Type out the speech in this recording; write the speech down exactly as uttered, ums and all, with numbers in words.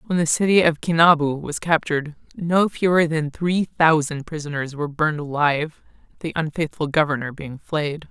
When the city of Kinabu was captured, no fewer than three thousand prisoners were burned alive, the unfaithful governor being flayed.